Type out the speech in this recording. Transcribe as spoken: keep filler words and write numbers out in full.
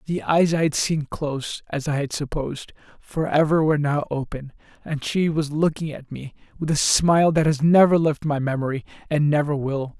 The eyes I had seen closed, as I had supposed, forever were now open, and she was looking at me with a smile that has never left my memory and never will.